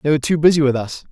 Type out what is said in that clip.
They were too busy with us.